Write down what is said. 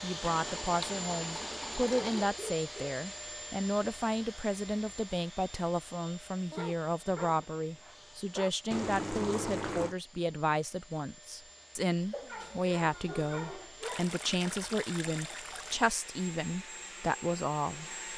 You brought the parcel home, put it in that safe there, and notifying the president of the bank by telephone from here of the robbery, suggesting that police headquarters be advised at once. It's in where you had to go, and the chances were even, just even, that was all.